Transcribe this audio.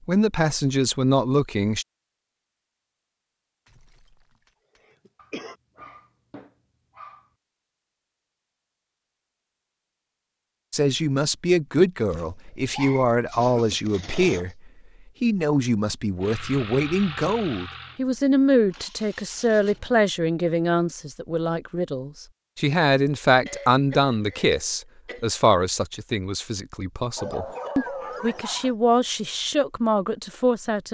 When the passengers were not looking, says you must be a good girl if you are at all as you appear. He knows you must be worth your weight in gold. He was in a mood to take a surly pleasure in giving answers that were like riddles. She had, in fact, undone the kiss, as far as such a thing was physically possible. Weak as she was, she shook Margaret to force out